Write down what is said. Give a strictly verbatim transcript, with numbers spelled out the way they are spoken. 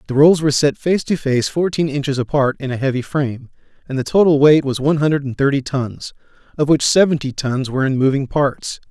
The rolls were set face-to-face fourteen inches apart in a heavy frame, and the total weight was one hundred thirty tons, of which seventy tons were in moving parts.